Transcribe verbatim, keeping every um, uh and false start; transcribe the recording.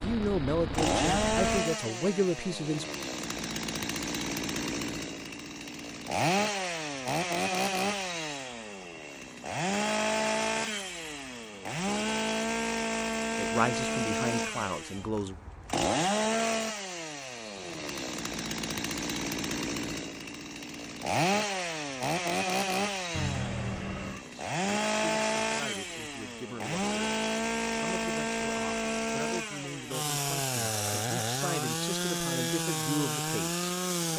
You know Melody, I think that's a regular piece of inspiration. It rises from behind clouds and glows.